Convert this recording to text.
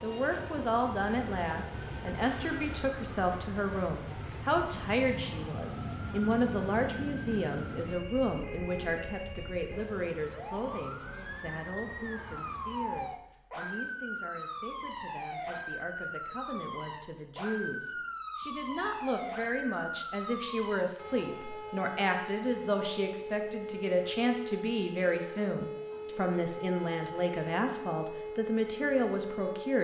The work was all done at last, and Esther betook herself to her room. How tired she was! In one of the large museums is a room in which are kept the great liberator's clothing, saddle, boots, and spears, and these things are as sacred to them as the Ark of the Covenant was to the Jews. She did not look very much as if she were asleep, nor acted as though she expected to get a chance to be very soon. From this inland lake of asphalt that the material was procured